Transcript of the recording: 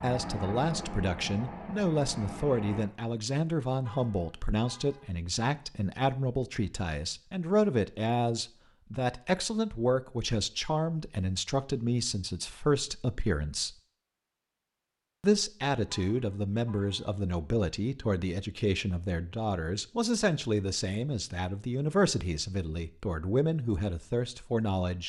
As to the last production, no less an authority than Alexander von Humboldt pronounced it an exact and admirable treatise, and wrote of it as that excellent work which has charmed and instructed me since its first appearance. This attitude of the members of the nobility toward the education of their daughters was essentially the same as that of the universities of Italy toward women who had a thirst for knowledge.